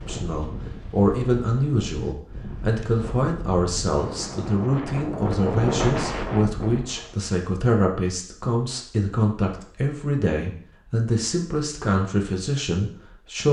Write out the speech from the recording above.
exceptional or even unusual, and confine ourselves to the routine observations with which the psychotherapist comes in contact every day, and the simplest country physician should